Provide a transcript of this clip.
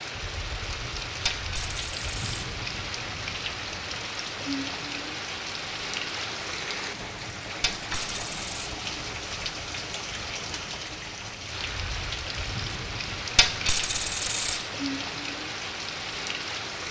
(no speech)